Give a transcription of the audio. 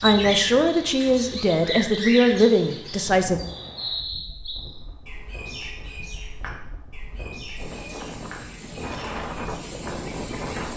I'm as sure that she is dead as that we are living, decisive.